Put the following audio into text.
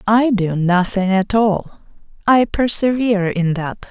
I do nothing at all. I persevere in that.